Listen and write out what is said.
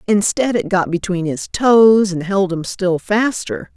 Instead, it got between his toes and held him still faster.